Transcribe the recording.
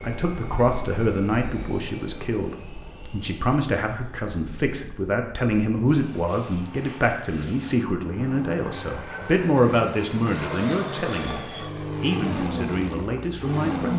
I took the cross to her the night before she was killed, and she promised to have her cousin fix it without telling him whose it was and get it back to me secretly in a day or so. A bit more about this murder than you're telling me, even considering the latest from my friend.